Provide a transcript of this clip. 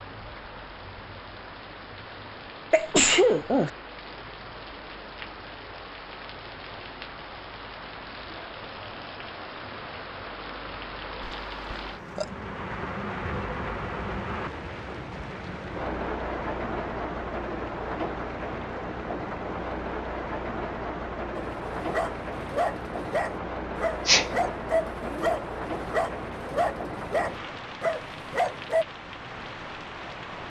(no speech)